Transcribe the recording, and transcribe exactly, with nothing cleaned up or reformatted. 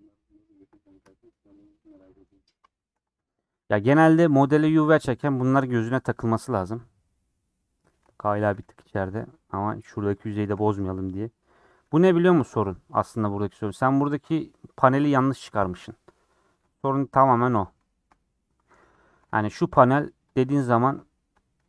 Ya genelde modeli U V açarken bunlar gözüne takılması lazım. Hala bir tık içeride ama şuradaki yüzeyi de bozmayalım diye. Bu ne biliyor musun sorun? Aslında buradaki sorun. Sen buradaki paneli yanlış çıkarmışsın. Sorun tamamen o. Yani şu panel dediğin zaman